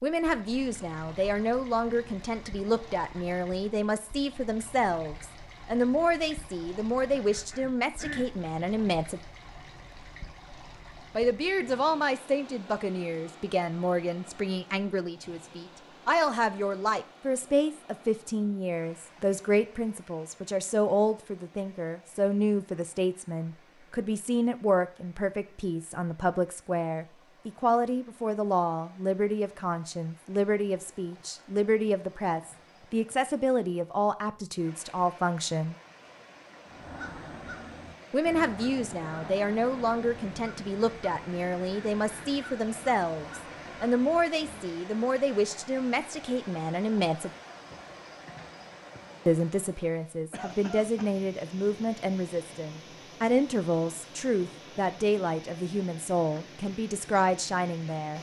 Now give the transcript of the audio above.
Women have views now. They are no longer content to be looked at merely. They must see for themselves. And the more they see, the more they wish to domesticate man and emancipate. By the beards of all my sainted buccaneers, began Morgan, springing angrily to his feet. I'll have your life. For a space of 15 years, those great principles, which are so old for the thinker, so new for the statesman, could be seen at work in perfect peace on the public square. Equality before the law, liberty of conscience, liberty of speech, liberty of the press, the accessibility of all aptitudes to all function. Women have views now. They are no longer content to be looked at merely. They must see for themselves. And the more they see, the more they wish to domesticate man and emancipate. And disappearances have been designated as movement and resistance. At intervals, truth, that daylight of the human soul, can be descried shining there.